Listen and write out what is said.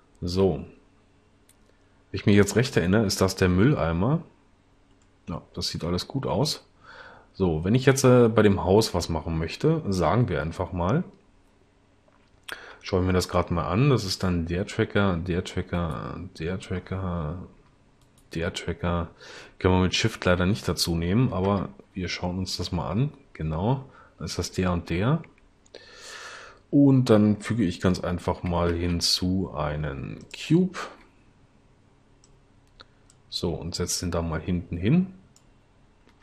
So. Wenn ich mich jetzt recht erinnere, ist das der Mülleimer. Ja, das sieht alles gut aus. So, wenn ich jetzt bei dem Haus was machen möchte, sagen wir einfach mal. Schauen wir das gerade mal an. Das ist dann der Tracker, der Tracker, der Tracker, der Tracker. Können wir mit Shift leider nicht dazu nehmen, aber wir schauen uns das mal an. Genau, dann ist das der und der. Und dann füge ich ganz einfach mal hinzu einen Cube. So, und setze den da mal hinten hin.